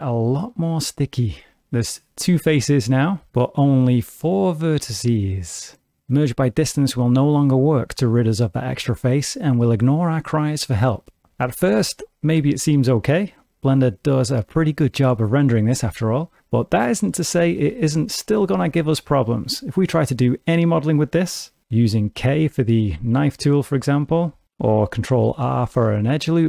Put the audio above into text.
a lot more sticky. There's 2 faces now, but only 4 vertices. Merge by distance will no longer work to rid us of that extra face and will ignore our cries for help. At first, maybe it seems okay. Blender does a pretty good job of rendering this after all, but that isn't to say it isn't still gonna give us problems. If we try to do any modeling with this, using K for the knife tool for example, or Ctrl R for an edge loop,